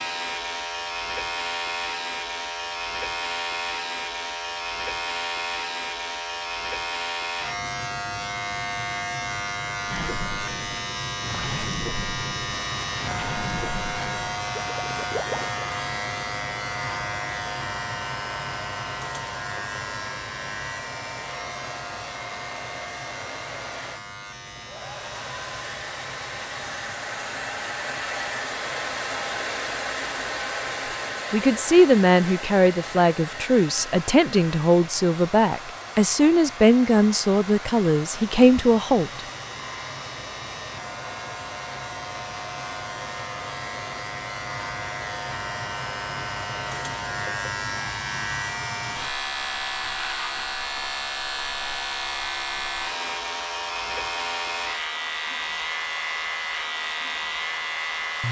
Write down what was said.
We could see the man who carried the flag of truce attempting to hold Silver back. As soon as Ben Gunn saw the colours, he came to a halt.